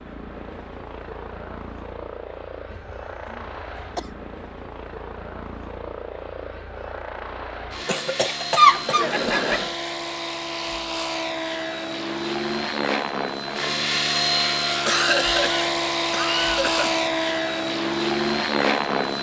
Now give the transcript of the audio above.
(no speech)